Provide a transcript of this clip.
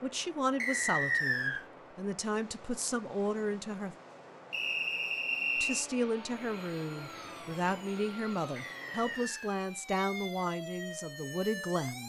What she wanted was solitude, and the time to put some order into her, to steal into her room without meeting her mother. Helpless glance down the windings of the wooded glen.